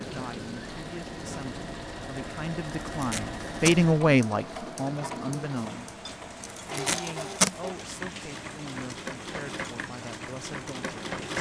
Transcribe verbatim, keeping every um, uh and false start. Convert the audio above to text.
died in the previous December of a kind of decline, fading away like almost unbeknown, and being, oh, so faithfully nursed and cared for by that blessed daughter.